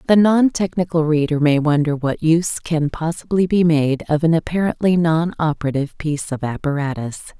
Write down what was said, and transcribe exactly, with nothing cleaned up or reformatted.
The non-technical reader may wonder what use can possibly be made of an apparently non-operative piece of apparatus.